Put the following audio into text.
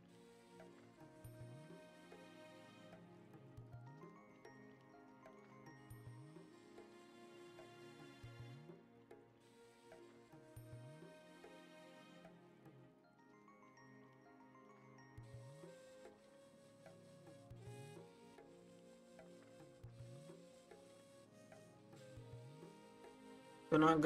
तो ना